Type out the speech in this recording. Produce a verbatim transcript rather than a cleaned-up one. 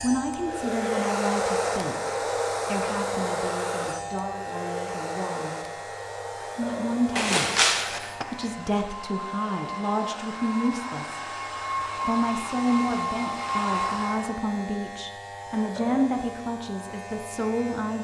When I consider how my life has spent, there have been days that is dark or wrong. Not one talent, which is death to hide, lodged with me useless. While my soul more bent out lies upon the beach, and the gem that he clutches is the soul I